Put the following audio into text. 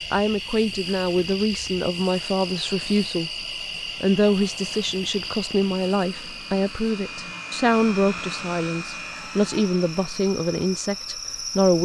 I am acquainted now with the reason of my father's refusal, and though his decision should cost me my life, I approve it. Sound broke the silence, not even the buzzing of an insect, nor a